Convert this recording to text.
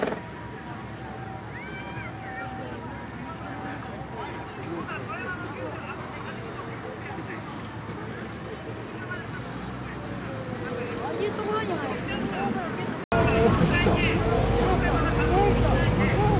(no speech)